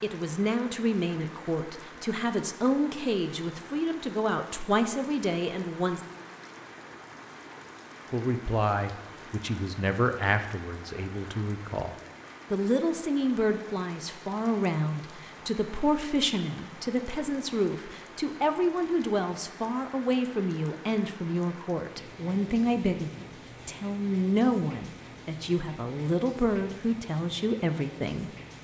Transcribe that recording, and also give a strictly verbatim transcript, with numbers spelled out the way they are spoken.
It was now to remain a court, to have its own cage with freedom to go out twice every day and once. Reply, which he was never afterwards able to recall. The little singing bird flies far around, to the poor fisherman, to the peasant's roof, to everyone who dwells far away from you and from your court. One thing I beg of you, tell no one that you have a little bird who tells you everything.